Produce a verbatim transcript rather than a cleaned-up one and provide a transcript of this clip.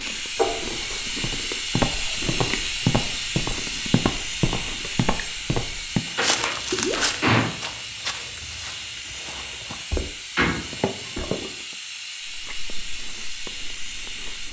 (no speech)